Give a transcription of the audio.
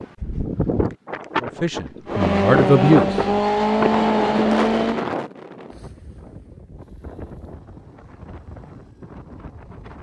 Proficient in the art of abuse.